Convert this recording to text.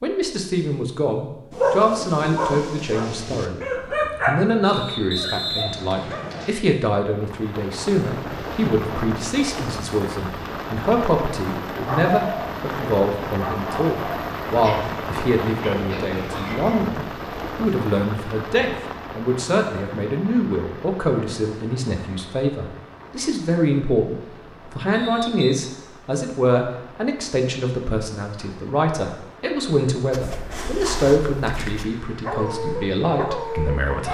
When Mr. Stephen was gone, Jarvis and I looked over the changes thoroughly, and then another curious fact came to light. If he had died only 3 days sooner, he would have predeceased Mrs. Wilson, and her property would never have devolved upon him at all, while if he had lived only a day or two longer, he would have learned of her death, and would certainly have made a new will or codicil in his nephew's favour. This is very important, for handwriting is, as it were, an extension of the personality of the writer. It was winter weather, and the stove would naturally be pretty constantly alight. And the mirror would